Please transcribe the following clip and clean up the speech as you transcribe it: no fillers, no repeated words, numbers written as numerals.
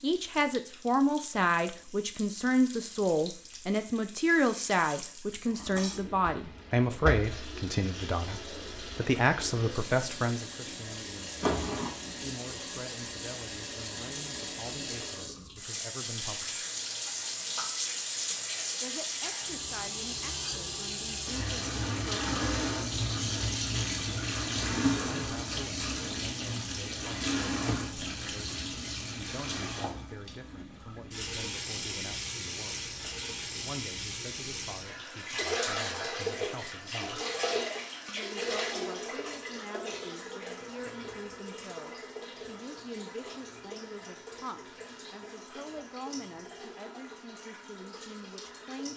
Each has its formal side, which concerns the soul, and its material side, which concerns the body. I am afraid, continued the daughter, that the acts of the professed friends of Christianity do more to spread infidelity than the writings of all the atheists which have ever been published. Does it exercise any action on these interesting persons? I have absolutely heard no man say such a thing as this man stated. He shows himself very different from what he had been before he went out into the world. One day he said to his father to keep watch and ward over the house of his own. The result of our previous analyses will here improve themselves. To use the ambitious language of Comte, as the prolegomena to every future solution which claims